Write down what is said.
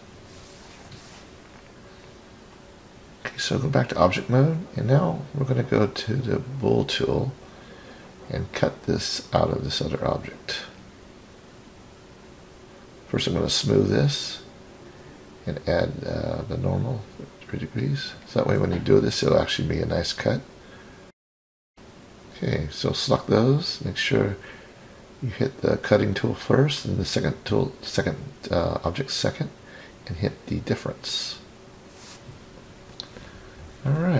Okay, so go back to object mode, and now we're going to go to the bool tool and cut this out of this other object. First I'm going to smooth this and add the normal 3 degrees. So that way when you do this, it'll actually be a nice cut. Okay, so select those. Make sure you hit the cutting tool first and the second object second, and hit the difference. Alright.